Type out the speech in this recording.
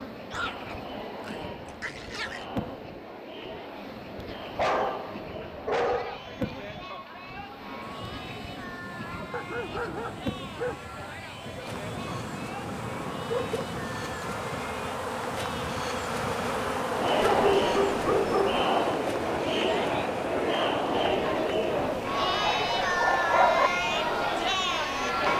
(no speech)